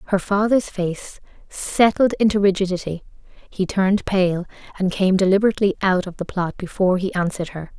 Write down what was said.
Her father's face settled into rigidity. He turned pale and came deliberately out of the plot before he answered her.